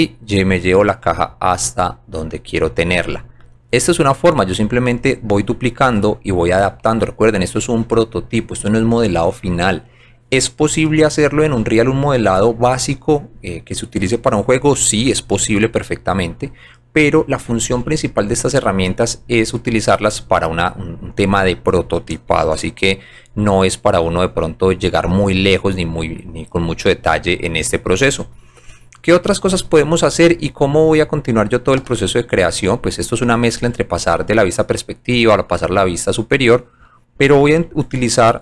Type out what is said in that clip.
y yo me llevo la caja hasta donde quiero tenerla. Esta es una forma, yo simplemente voy duplicando y voy adaptando. Recuerden, esto es un prototipo, esto no es modelado final. ¿Es posible hacerlo en Unreal, un modelado básico que se utilice para un juego? Sí, es posible perfectamente, pero la función principal de estas herramientas es utilizarlas para un tema de prototipado, así que no es para uno de pronto llegar muy lejos ni con mucho detalle en este proceso. ¿Qué otras cosas podemos hacer y cómo voy a continuar yo todo el proceso de creación? Pues esto es una mezcla entre pasar de la vista perspectiva a pasar a la vista superior, pero voy a utilizar